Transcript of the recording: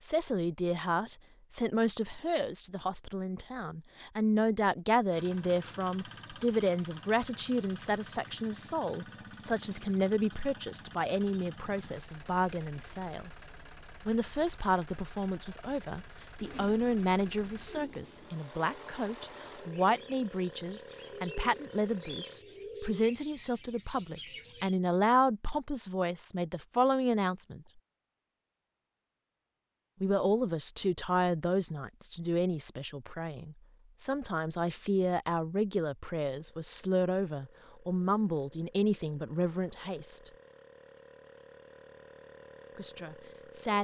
Cecily, dear heart, sent most of hers to the hospital in town, and no doubt gathered in therefrom dividends of gratitude and satisfaction of soul, such as can never be purchased by any mere process of bargain and sale. When the first part of the performance was over, the owner and manager of the circus, in a black coat, white knee breeches, and patent leather boots, presented himself to the public, and in a loud, pompous voice made the following announcement. We were all of us too tired those nights to do any special praying. Sometimes I fear our regular prayers were slurred over or mumbled in anything but reverent haste. Orchestra sat